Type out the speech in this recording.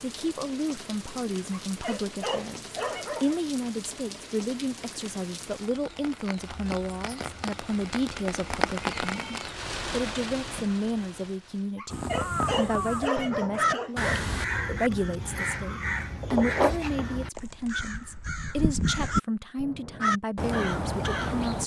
to keep aloof from parties and from public affairs. In the United States, religion exercises but little influence upon the laws and upon the details of public opinion, but it directs the manners of a community, and by regulating domestic life, it regulates the state. And whatever may be its pretensions, it is checked from time to time by barriers which it cannot